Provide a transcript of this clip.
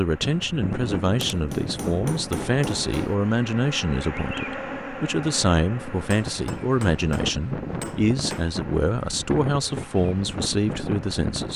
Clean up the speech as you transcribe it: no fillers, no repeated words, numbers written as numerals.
the retention and preservation of these forms, the fantasy or imagination is appointed, which are the same for fantasy or imagination, is, as it were, a storehouse of forms received through the senses.